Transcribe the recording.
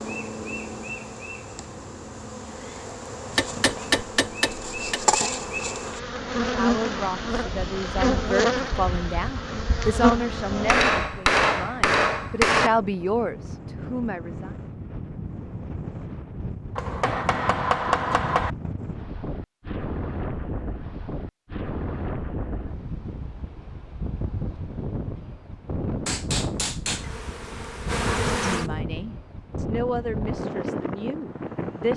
Rock together resolve birds fallen down. This honor shall never be mine, but it shall be yours, to whom I resign. My name is no other mistress than you. This